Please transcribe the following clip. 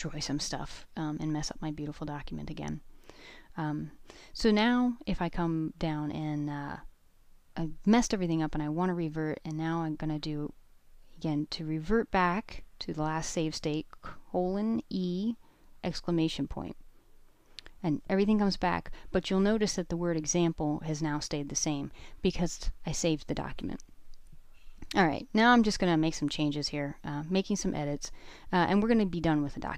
destroy some stuff and mess up my beautiful document again. So now if I come down and I messed everything up and I want to revert, and now I'm going to do, again, to revert back to the last save state, :E! And everything comes back, but you'll notice that the word example has now stayed the same because I saved the document. Alright, now I'm just going to make some changes here, making some edits, and we're going to be done with the document.